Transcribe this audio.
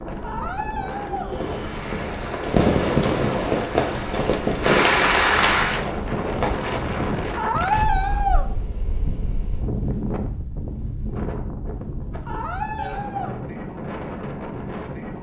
(no speech)